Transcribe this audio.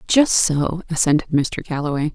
"Just so," assented Mr. Calloway.